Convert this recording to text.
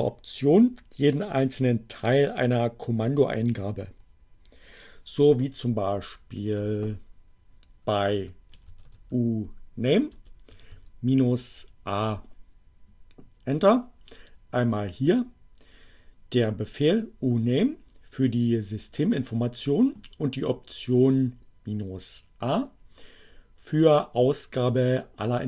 Option jeden einzelnen Teil einer Kommandoeingabe. So wie zum Beispiel bei uname -a Enter. Einmal hier der Befehl uname für die Systeminformation und die Option -a für Ausgabe aller